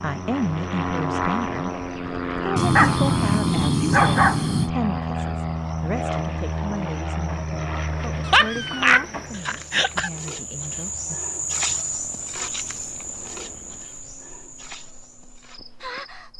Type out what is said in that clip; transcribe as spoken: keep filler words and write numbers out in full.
I am the Emperor's daughter. However, people have, as you said, ten kisses. The rest you will take to my ladies in my room. But which word is more awful for me? Marry the angels?